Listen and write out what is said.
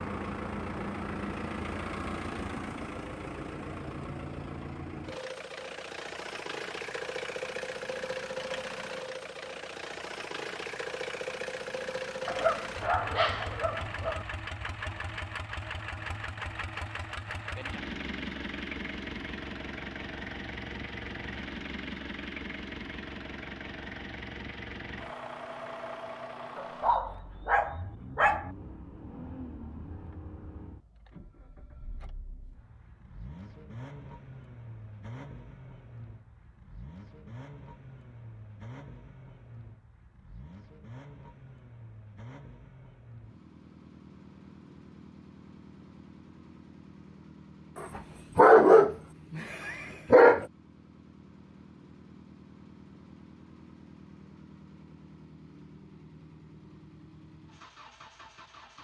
(no speech)